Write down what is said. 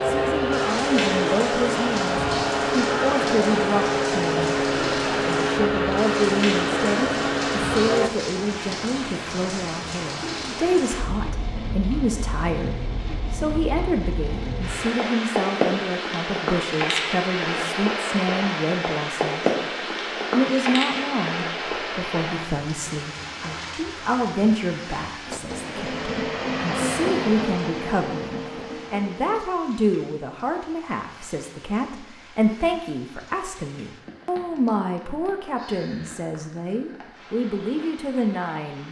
seizing her arms in both his hands, he forced her to drop to him. As the ship above remained steady, the sailors were able gently to float her off shore. The day was hot, and he was tired, so he entered the gate and seated himself under a clump of bushes covered with sweet-smelling red blossoms. And it was not long before he fell asleep. "I think I'll venture back," says the captain, "and see if we can recover him." "And that I'll do with a heart and a half," says the cat, "and thank ye for asking me." "Oh, my poor captain," says they, "we believe you to the nine.